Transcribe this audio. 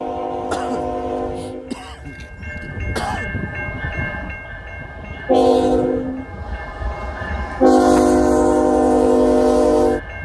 (no speech)